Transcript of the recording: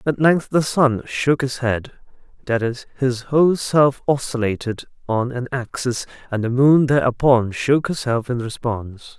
At length the sun shook his head, that is, his whole self oscillated on an axis, and the moon thereupon shook herself in response.